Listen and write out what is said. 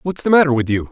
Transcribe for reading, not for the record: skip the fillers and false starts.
What's the matter with you?